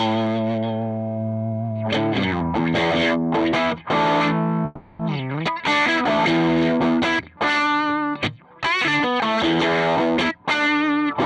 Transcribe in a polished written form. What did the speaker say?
(no speech)